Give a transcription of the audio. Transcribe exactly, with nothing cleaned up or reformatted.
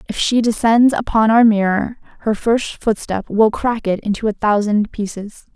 If she descends upon our mirror, her first footstep will crack it into a thousand pieces.